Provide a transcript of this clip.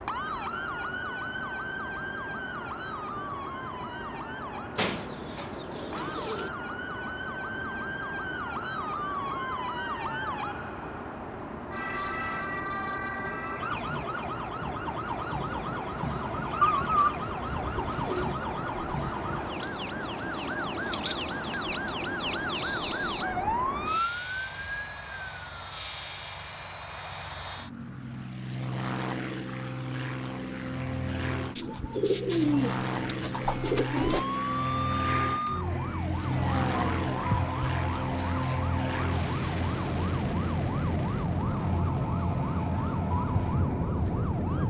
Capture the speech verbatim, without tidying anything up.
(no speech)